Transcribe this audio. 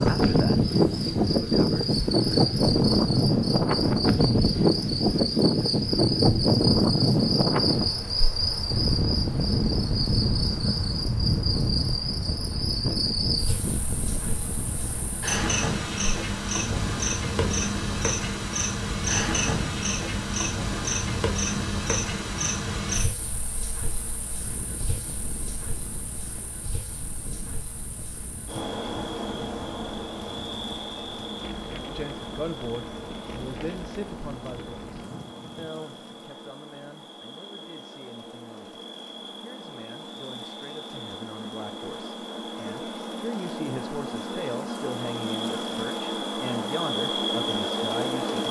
After that, recover. Got aboard and was then set upon by the boys. Phil kept on the man. I never did see anything like it. Here's a man going straight up to heaven on a black horse. And here you see his horse's tail still hanging in its perch. And yonder, up in the sky, you see